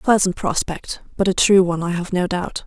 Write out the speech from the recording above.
Pleasant prospect, but a true one, I have no doubt.